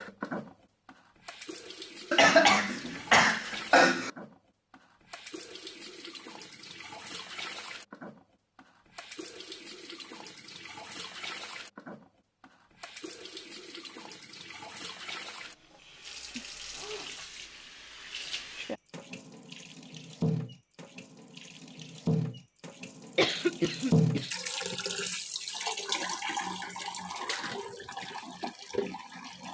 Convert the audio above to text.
(no speech)